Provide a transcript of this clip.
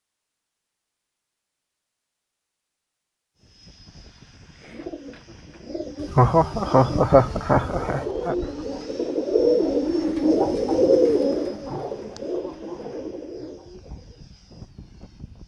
(no speech)